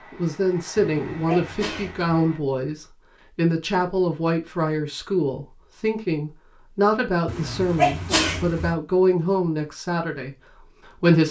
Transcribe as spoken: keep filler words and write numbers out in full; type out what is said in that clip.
was then sitting, one of fifty gown boys, in the chapel of Whitefriars School, thinking, not about the sermon, but about going home next Saturday, when his